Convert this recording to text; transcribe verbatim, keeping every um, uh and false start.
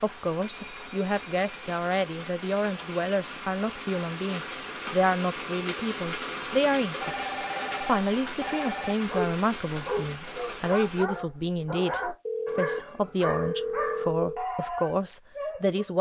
Of course, you have guessed already that the orange dwellers are not human beings. They are not really people. They are insects. Finally, Citrinus came to a remarkable being, a very beautiful being indeed, face of the orange, for, of course, that is what